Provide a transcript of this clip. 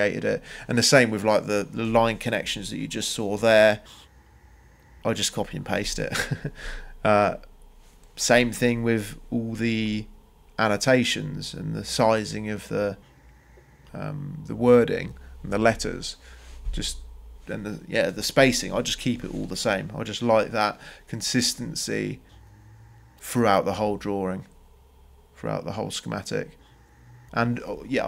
it. And the same with like the line connections that you just saw there. I'll just copy and paste it. Same thing with all the annotations and the sizing of the wording and the letters, and the spacing. I just keep it all the same. I just like that consistency throughout the whole drawing, throughout the whole schematic. And yeah,